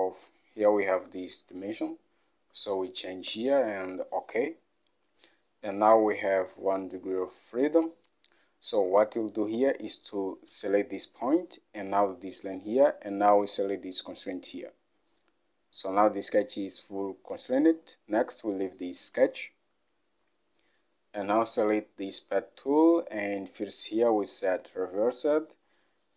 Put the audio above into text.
here we have this dimension, so we change here and OK, and now we have 1 degree of freedom. So what we'll do here is to select this point and now this line here, and now we select this constraint here. So now the sketch is full constrained. Next we leave this sketch and now select this path tool, and first here we set reversed,